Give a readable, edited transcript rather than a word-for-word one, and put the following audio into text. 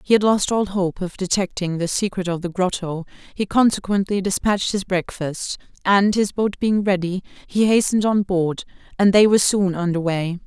He had lost all hope of detecting the secret of the grotto. He consequently dispatched his breakfast, and, his boat being ready, he hastened on board, and they were soon under way.